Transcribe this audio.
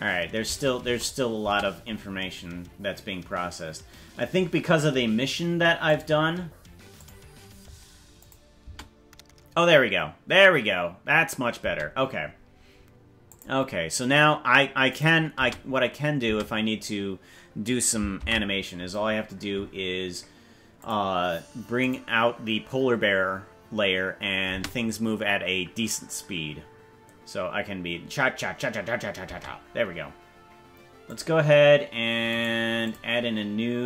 Alright, there's still a lot of information that's being processed. I think because of the mission that I've done... Oh, there we go. There we go. That's much better. Okay. Okay, so now what I can do if I need to do some animation is all I have to do is bring out the polar bear layer and things move at a decent speed. So I can be cha-cha-cha-cha-cha-cha-cha-cha. There we go. Let's go ahead and add in a new